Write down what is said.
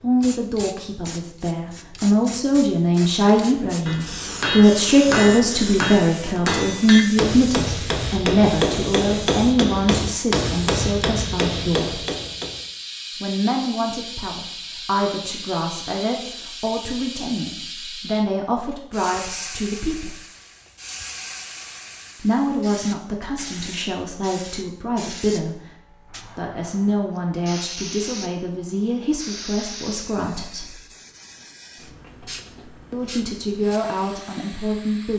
Only the doorkeeper lived there, an old soldier named Scheih Ibrahim, who had strict orders to be very careful whom he admitted, and never to allow any one to sit on the sofas by the door. When men wanted power, either to grasp at it or to retain it, then they offered bribes to the people. Now it was not the custom to show a slave to a private bidder, but as no one dared to disobey the Vizier, his request was granted. He wanted to go out on important business.